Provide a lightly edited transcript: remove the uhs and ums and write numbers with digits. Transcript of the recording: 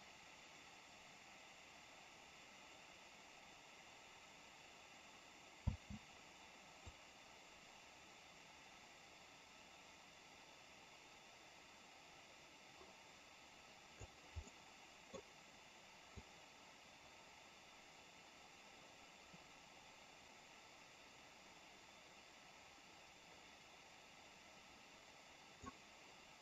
(no speech)